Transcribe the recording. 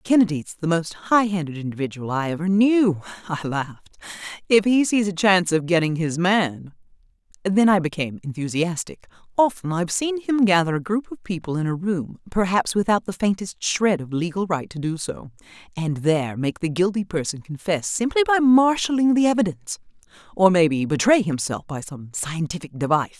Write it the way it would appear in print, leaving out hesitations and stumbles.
Kennedy's the most high-handed individual I ever knew, I laughed. If he sees a chance of getting his man. Then I became enthusiastic. Often I've seen him gather a group of people in a room, perhaps without the faintest shred of legal right to do so, and there make the guilty person confess simply by marshalling the evidence. Or maybe betray himself by some scientific device.